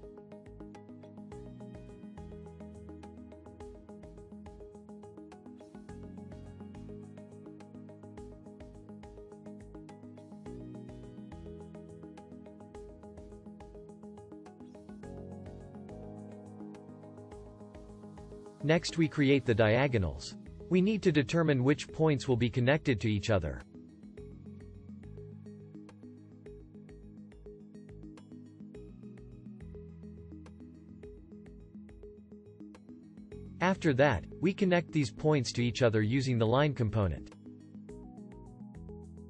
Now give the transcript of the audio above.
Next we create the diagonals. We need to determine which points will be connected to each other. After that, we connect these points to each other using the line component.